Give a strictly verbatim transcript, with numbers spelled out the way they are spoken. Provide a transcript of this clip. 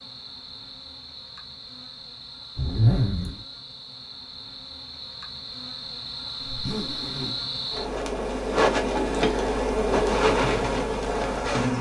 (no speech)